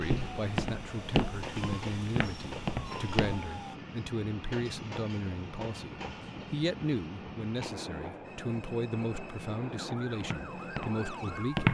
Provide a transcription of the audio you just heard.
by his natural temper to magnanimity, to grandeur, and to an imperious domineering policy, he yet knew, when necessary, to employ the most profound dissimulation, the most oblique